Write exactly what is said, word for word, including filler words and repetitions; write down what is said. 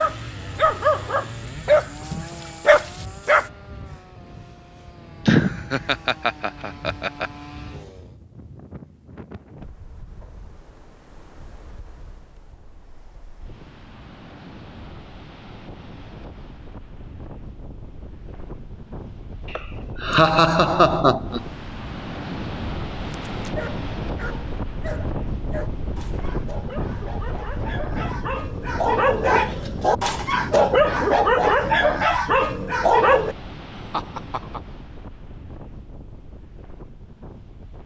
(no speech)